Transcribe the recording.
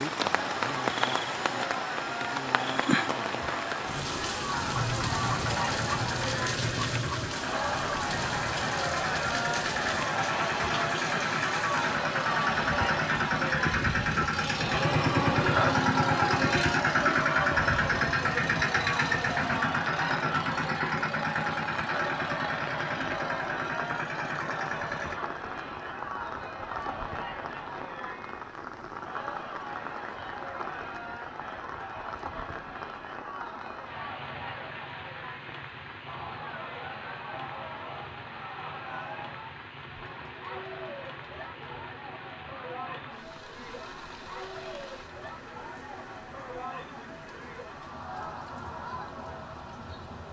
(no speech)